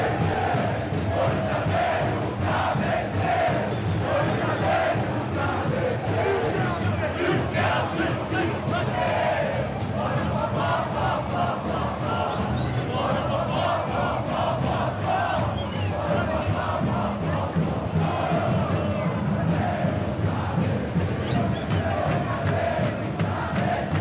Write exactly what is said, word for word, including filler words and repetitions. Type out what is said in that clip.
(no speech)